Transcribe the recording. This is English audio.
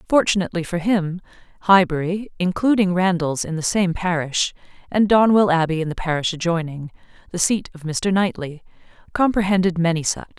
Fortunately for him, Highbury, including Randalls in the same parish, and Donwell Abbey in the parish adjoining, the seat of Mr. Knightley, comprehended many such.